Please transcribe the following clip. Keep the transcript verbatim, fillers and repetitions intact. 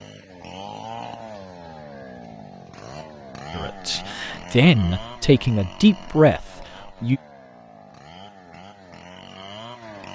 Then, taking a deep breath, you